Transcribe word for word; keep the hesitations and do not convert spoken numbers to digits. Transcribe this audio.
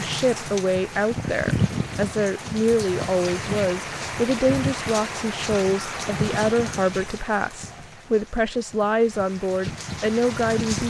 ship away out there, as there nearly always was, were the dangerous rocks and shoals of the outer harbour to pass, with precious lives on board, and no guiding